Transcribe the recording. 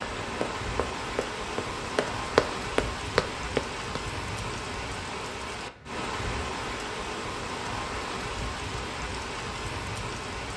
(no speech)